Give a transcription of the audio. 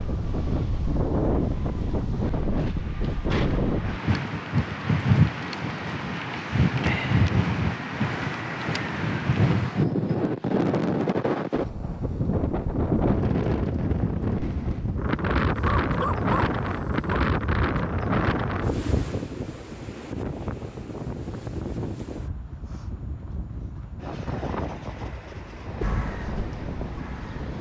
(no speech)